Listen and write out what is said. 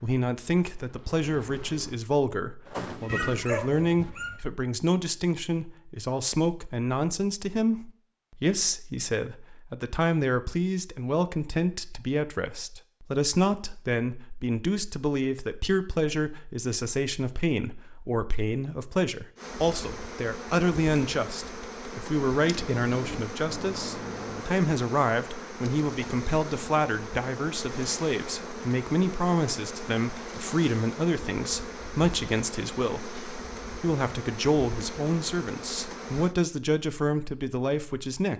Will he not think that the pleasure of riches is vulgar, while the pleasure of learning, if it brings no distinction, is all smoke and nonsense to him? Yes, he said, at the time they are pleased and well content to be at rest. Let us not, then, be induced to believe that pure pleasure is the cessation of pain, or pain of pleasure. Also, they are utterly unjust. If we were right in our notion of justice, the time has arrived when he will be compelled to flatter divers of his slaves, and make many promises to them of freedom and other things, much against his will. He will have to cajole his own servants. And what does the judge affirm to be the life which is next?